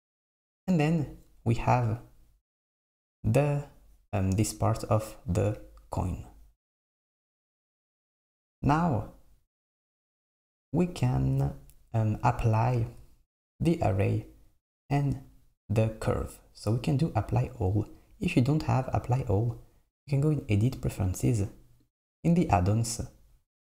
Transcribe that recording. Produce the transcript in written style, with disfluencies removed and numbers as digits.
And then we have this part of the coin. Now we can apply the array and the curve. So we can do apply all. If you don't have apply all, you can go in edit preferences. In the add-ons,